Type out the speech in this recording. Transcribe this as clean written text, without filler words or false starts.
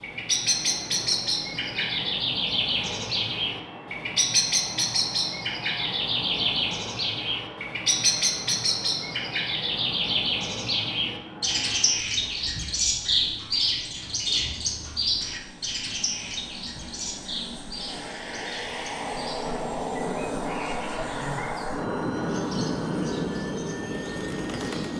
(no speech)